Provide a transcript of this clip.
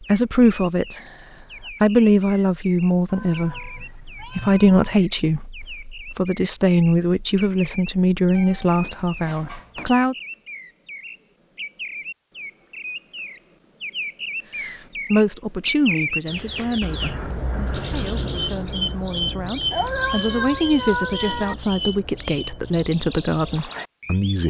As a proof of it, I believe I love you more than ever, if I do not hate you for the disdain with which you have listened to me during this last half hour. Cloud. Most opportunely presented by a neighbour. Mr. Hale had returned from his morning's round and was awaiting his visitor just outside the wicket gate that led into the garden. Uneasy.